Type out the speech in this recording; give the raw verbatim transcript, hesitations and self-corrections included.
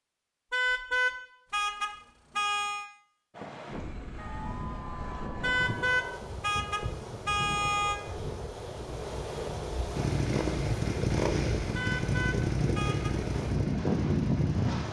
(no speech)